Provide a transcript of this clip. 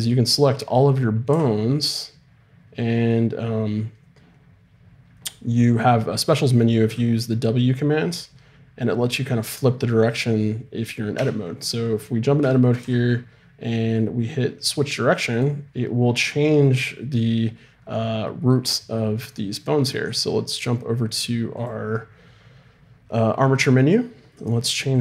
You can select all of your bones, and you have a specials menu if you use the W command, and it lets you kind of flip the direction if you're in edit mode. So if we jump in edit mode here and we hit switch direction, it will change the roots of these bones here. So let's jump over to our armature menu, and let's change